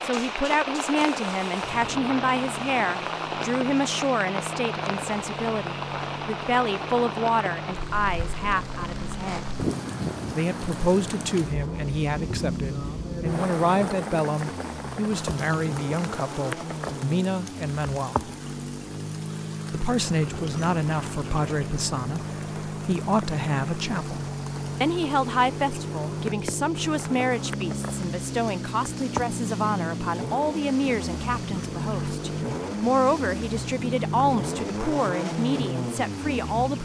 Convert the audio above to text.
So he put out his hand to him, and catching him by his hair, drew him ashore in a state of insensibility, with belly full of water and eyes half out of his head. They had proposed it to him, and he had accepted, and when arrived at Belem, he was to marry the young couple, Mina and Manuel. The parsonage was not enough for Padre Passanha. He ought to have a chapel. Then he held high festival, giving sumptuous marriage feasts and bestowing costly dresses of honor upon all the emirs and captains of the host. Moreover, he distributed alms to the poor and needy and set free all the